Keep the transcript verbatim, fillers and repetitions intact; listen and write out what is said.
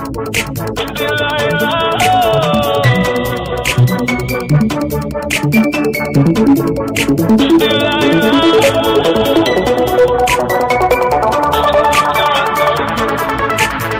(no speech)